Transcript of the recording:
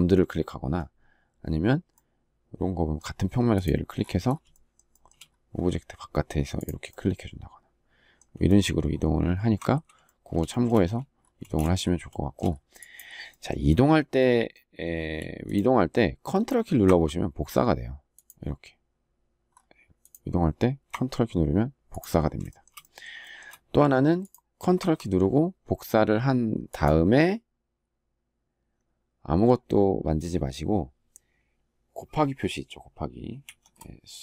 본드를 클릭하거나 아니면 이런 거 보면 같은 평면에서 얘를 클릭해서 오브젝트 바깥에서 이렇게 클릭해 준다거나 이런 식으로 이동을 하니까 그거 참고해서 이동을 하시면 좋을 것 같고, 자, 이동할 때 컨트롤 키 눌러보시면 복사가 돼요. 이렇게 이동할 때 컨트롤 키 누르면 복사가 됩니다. 또 하나는 컨트롤 키 누르고 복사를 한 다음에 아무것도 만지지 마시고 곱하기 표시 있죠. 곱하기